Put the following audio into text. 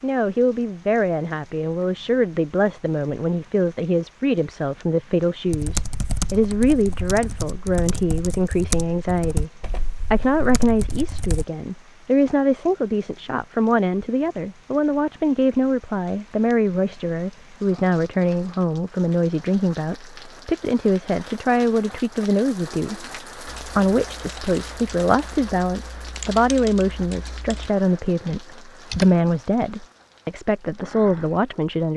No, he will be very unhappy, and will assuredly bless the moment when he feels that he has freed himself from the fatal shoes. It is really dreadful, groaned he, with increasing anxiety. I cannot recognize East Street again. There is not a single decent shop from one end to the other. But when the watchman gave no reply, the merry roisterer, who was now returning home from a noisy drinking bout, took it into his head to try what a tweak of the nose would do, on which the supposed sleeper lost his balance. The body lay motionless, stretched out on the pavement. The man was dead. I expect that the soul of the watchman should